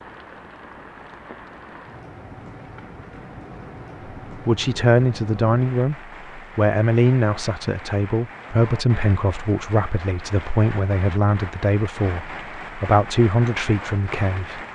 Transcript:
Would she turn into the dining room, where Emmeline now sat at a table? Herbert and Pencroft walked rapidly to the point where they had landed the day before, about 200 feet from the cave.